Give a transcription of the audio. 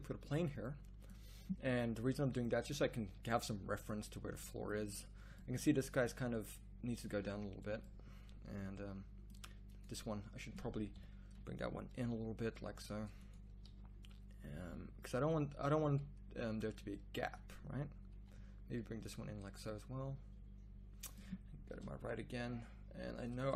put a plane here. And the reason I'm doing that is just so I can have some reference to where the floor is. I can see this guy's kind of needs to go down a little bit. And this one, I should probably bring that one in a little bit, like so. Because I don't want there to be a gap, right? Maybe bring this one in like so as well. Go to my right again, and I know